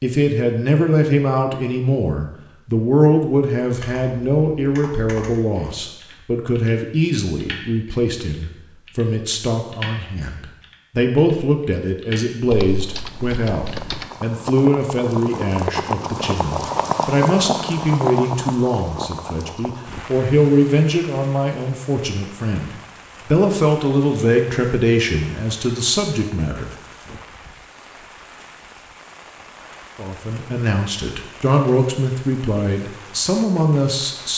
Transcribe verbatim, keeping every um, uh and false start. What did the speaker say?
If it had never let him out any more, the world would have had no irreparable loss, but could have easily replaced him from its stock on hand. They both looked at it as it blazed, went out, and flew in a feathery ash up the chimney. "But I mustn't keep him waiting too long," said Fledgeby, "or he'll revenge it on my unfortunate friend." Bella felt a little vague trepidation as to the subject matter. Often announced it. John Rokesmith replied, "Some among us